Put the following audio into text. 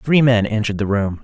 3 men entered the room.